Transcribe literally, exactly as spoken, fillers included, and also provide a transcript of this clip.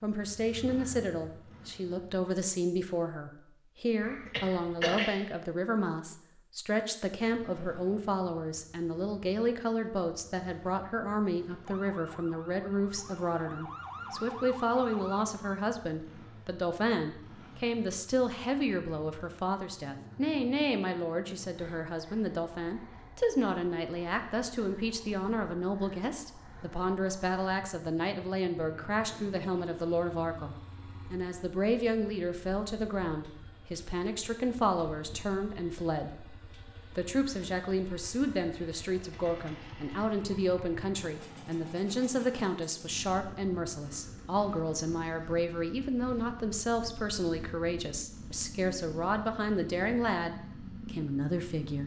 From her station in the citadel, she looked over the scene before her. Here, along the low bank of the River Maas, stretched the camp of her own followers and the little gaily colored boats that had brought her army up the river from the red roofs of Rotterdam. Swiftly following the loss of her husband, the Dauphin, came the still heavier blow of her father's death. "Nay, nay, my lord," she said to her husband, the Dauphin, "'tis not a knightly act thus to impeach the honor of a noble guest." The ponderous battle-axe of the Knight of Leyenburg crashed through the helmet of the Lord of Arkell, and as the brave young leader fell to the ground, his panic-stricken followers turned and fled. The troops of Jacqueline pursued them through the streets of Gorkum and out into the open country, and the vengeance of the Countess was sharp and merciless. All girls admire bravery, even though not themselves personally courageous. Scarce a rod behind the daring lad came another figure.